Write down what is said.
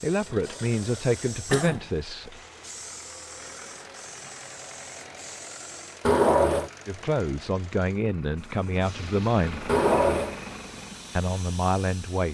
Elaborate means are taken to prevent this. Of clothes on going in and coming out of the mine, and on the mile-end way.